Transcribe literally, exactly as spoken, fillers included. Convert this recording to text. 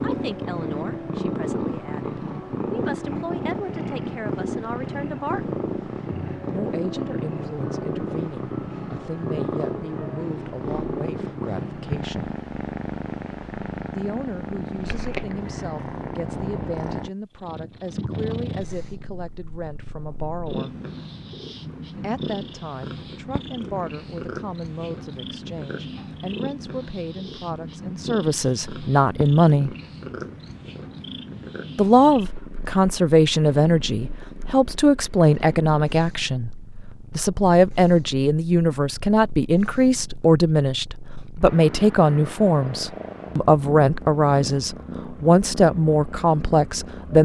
I think, Eleanor, she presently added, we must employ Edward to take care of us in our return to Barton. No agent or influence intervening, a thing may yet be removed a long way from gratification. The owner who uses a thing himself gets the advantage in the product as clearly as if he collected rent from a borrower. At that time, truck and barter were the common modes of exchange, and rents were paid in products and services, not in money. The law of conservation of energy helps to explain economic action. The supply of energy in the universe cannot be increased or diminished, but may take on new forms. Of rent arises, one step more complex than